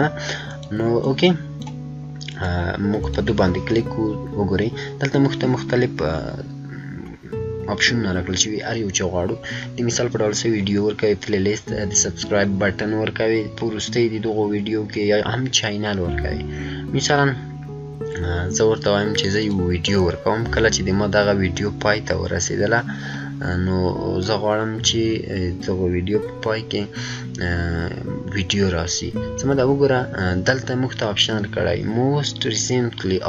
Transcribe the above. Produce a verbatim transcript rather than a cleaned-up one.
نو اوكي موږ په دو باندې کلیک وګورئ دلته مخته مختلف اپشن راکړل شوي هر یو چې غواړو د مثال په ډول څه ویډیو ورکوي پلی لیست د سبسکرایب بټن ورکوي په وروستۍ د دغو ویډیو کې یا هم چینل ورکوي مثلا زه ورته وایم چې زه یو ویډیو ورکوم کله چې د ما دغه ویډیو پای ته ورسېدله نو زه غواړم چې دغه ویډیو په پای کې ویډیو راسي زما دا وګوره دلته موږ ته اپشن راکړی موست ریسنټلی